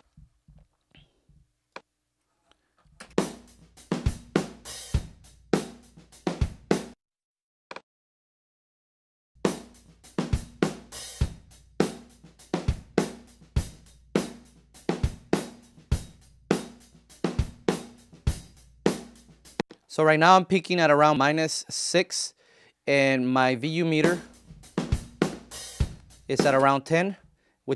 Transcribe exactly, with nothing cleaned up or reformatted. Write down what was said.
So right now I'm peaking at around minus six, and my V U meter is at around ten.